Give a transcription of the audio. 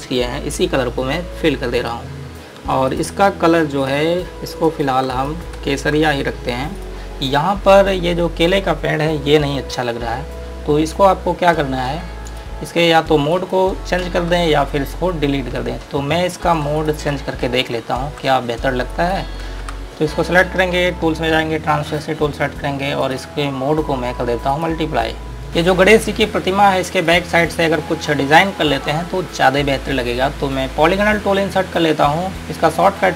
किए हैं इसी कलर को मैं फिल कर दे रहा हूँ। और इसका कलर जो है इसको फ़िलहाल हम केसरिया ही रखते हैं। यहाँ पर ये जो केले का पेड़ है ये नहीं अच्छा लग रहा है, तो इसको आपको क्या करना है, इसके या तो मोड को चेंज कर दें या फिर इसको डिलीट कर दें। तो मैं इसका मोड चेंज करके देख लेता हूँ क्या बेहतर लगता है। तो इसको सेलेक्ट करेंगे, टूल्स में जाएंगे, ट्रांसपेरेंसी टूल सेलेक्ट करेंगे और इसके मोड को मैं कर देता हूँ मल्टीप्लाई। ये जो गणेश जी की प्रतिमा है इसके बैक साइड से अगर कुछ डिज़ाइन कर लेते हैं तो ज़्यादा बेहतर लगेगा। तो मैं पॉलीगोनल टूल इंसर्ट कर लेता हूँ। इसका शॉर्टकट